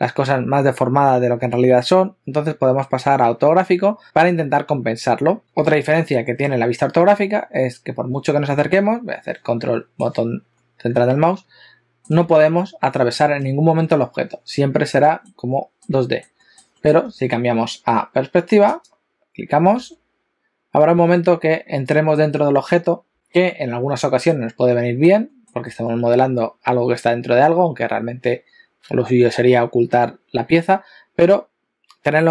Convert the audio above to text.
las cosas más deformadas de lo que en realidad son, entonces podemos pasar a ortográfico para intentar compensarlo. Otra diferencia que tiene la vista ortográfica es que por mucho que nos acerquemos, voy a hacer control botón central del mouse, no podemos atravesar en ningún momento el objeto, siempre será como 2D. Pero si cambiamos a perspectiva, clicamos, habrá un momento que entremos dentro del objeto, que en algunas ocasiones nos puede venir bien, porque estamos modelando algo que está dentro de algo, aunque realmente lo suyo sería ocultar la pieza, pero tenerlo